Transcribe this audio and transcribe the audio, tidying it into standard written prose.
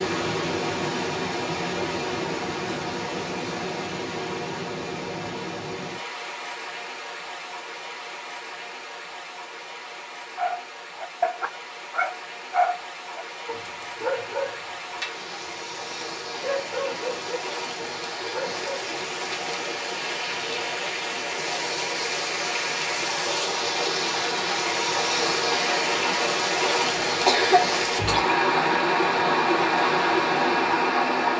(no speech)